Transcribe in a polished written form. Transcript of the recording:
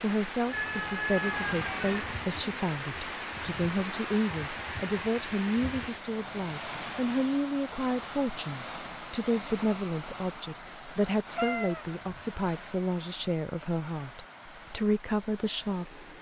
For herself, it was better to take fate as she found it, to go home to England and devote her newly restored life and her newly acquired fortune to those benevolent objects that had so lately occupied so large a share of her heart, to recover the shop